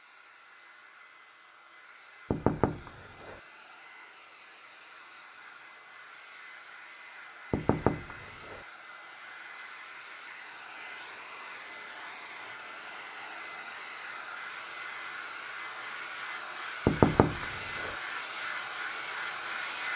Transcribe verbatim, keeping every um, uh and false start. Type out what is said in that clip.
(no speech)